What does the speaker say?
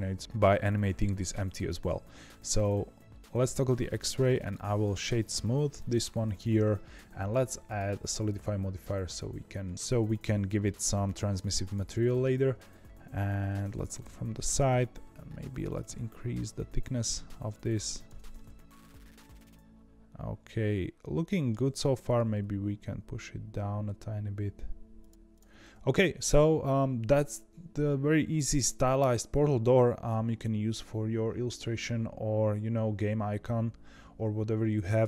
by animating this empty as well. So let's toggle the X-ray and I will shade smooth this one here, and let's add a solidify modifier so we can give it some transmissive material later. And let's look from the side, and maybe let's increase the thickness of this. Okay, looking good so far. Maybe we can push it down a tiny bit. Okay, so that's the very easy stylized portal door you can use for your illustration or, you know, game icon or whatever you have.